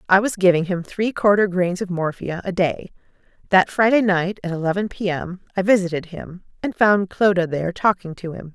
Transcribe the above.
I was giving him 3/4 grains of morphia a day. That Friday night at 11 p.m., I visited him and found Clodagh there talking to him.